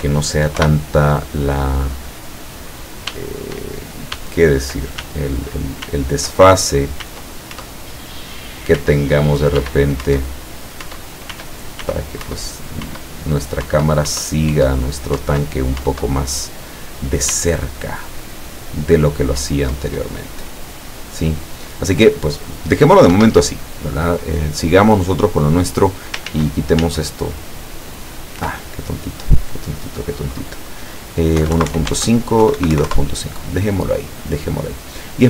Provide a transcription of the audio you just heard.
que no sea tanta la el desfase que tengamos de repente, para que pues nuestra cámara siga a nuestro tanque un poco más de cerca de lo que lo hacía anteriormente, ¿sí? Así que pues dejémoslo de momento así, ¿verdad? Sigamos nosotros con lo nuestro y quitemos esto. Qué tontito. 1.5 y 2.5, dejémoslo ahí. Y